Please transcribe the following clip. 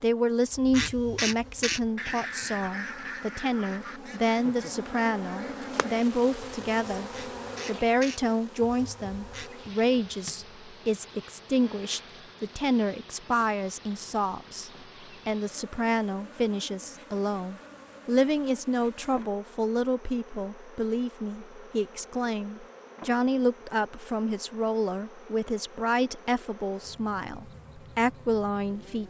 They were listening to a Mexican pot song, the tenor, then the soprano, then both together. The baritone joins them, rages, is extinguished, the tenor expires in sobs, and the soprano finishes alone. "Living is no trouble for little people, believe me," he exclaimed. Johnny looked up from his roller with his bright, affable smile, aquiline features.